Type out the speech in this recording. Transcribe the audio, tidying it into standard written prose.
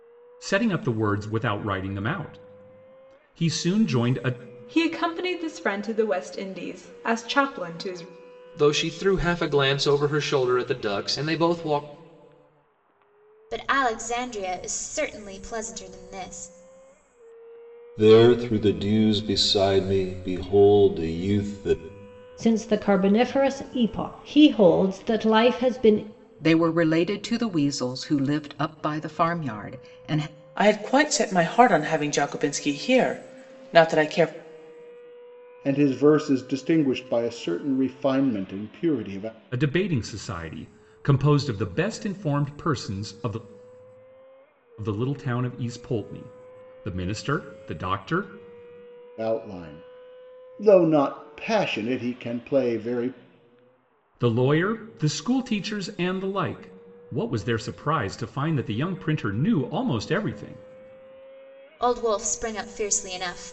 setting up the words without writing them out. He soon joined He accompanied this friend to the West Indies as chaplain to his... Though she threw half a glance over her shoulder at the ducks, and they both walked... But Alexandria is certainly pleasanter than this. There through the dews beside me, behold a youth that... Since the Carboniferous epoch, he holds that life has been... They were related to the weasels who lived up by the farmyard, and... I had quite set my heart on having Jockobinski here, not that I care... And his verse is distinguished by a certain refinement and purity of... A debating society, composed of the best informed persons of the little town of East Poultney, the minister, the doctor... Outline. Though not passionate, he can play very... The lawyer, the school teachers, and the like. What was their surprise to find that the young printer knew almost everything. Old Wolf sprang up fiercely enough.